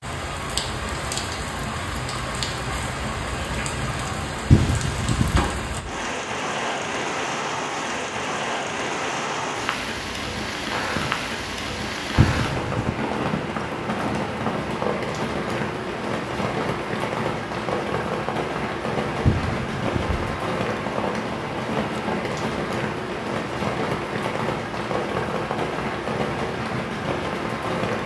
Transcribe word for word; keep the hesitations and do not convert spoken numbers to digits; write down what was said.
(no speech)